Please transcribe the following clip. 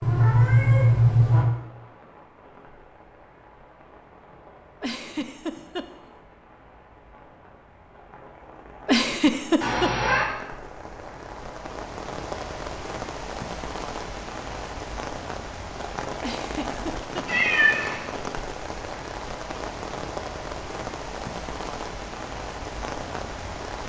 (no speech)